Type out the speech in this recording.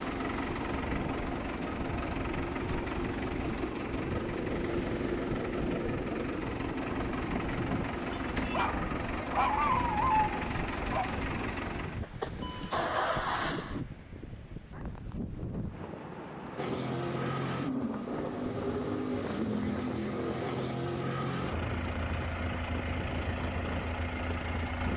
(no speech)